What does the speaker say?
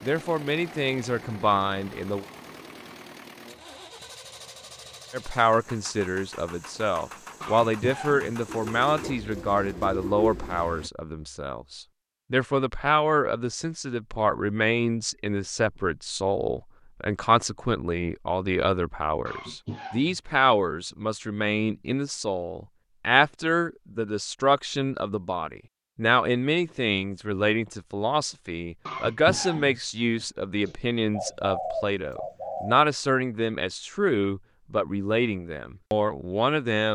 Therefore, many things are combined in the their power considers of itself, while they differ in the formalities regarded by the lower powers of themselves. Therefore, the power of the sensitive part remains in the separate soul, and consequently all the other powers. These powers must remain in the soul after the destruction of the body. Now, in many things relating to philosophy, Augustine makes use of the opinions of Plato, not asserting them as true, but relating them. Or one of them